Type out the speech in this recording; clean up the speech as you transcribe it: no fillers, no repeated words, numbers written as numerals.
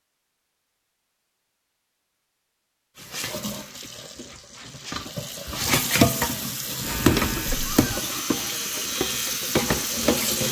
(no speech)